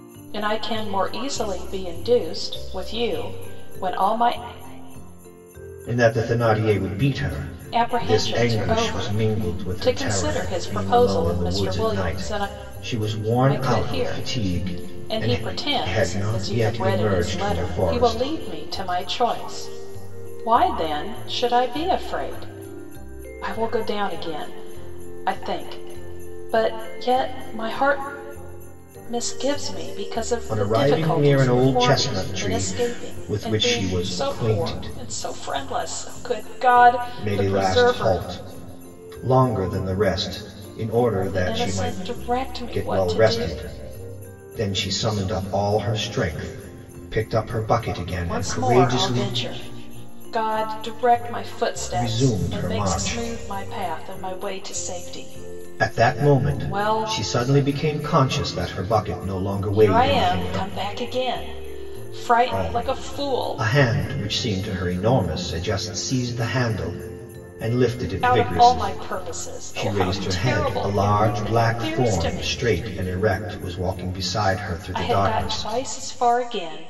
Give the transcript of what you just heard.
and I can more easily be induced with you when all my and that the Thénardier would beat her. Apprehensions this anguish was mingled with to consider his proposal of Mr. Williams, and she was worn out with fatigue, and he pretends, had not as you have read in his letter, he will leave me to my choice. Why, then, should I be afraid? I will go down again, I think, but yet my heart misgives me because of the difficulties near an old chestnut tree with which she was so acquainted, and so friendless. Oh, good God, made a last halt, longer than the rest, in order that she might get well rested. Then she summoned up all her strength, picked up her bucket again, and courageously God, direct my footsteps and make smooth my path and my way to safety. At that moment, she suddenly became conscious that her bucket no longer weighed anything. Here I am, come back again, frightened like a fool. A hand, which seemed to her enormous, had just seized the handle and lifted it vigorously. Out of all my purposes, she raised her head. A large black form, straight and erect, was walking beside her through the darkness. I had got twice as far again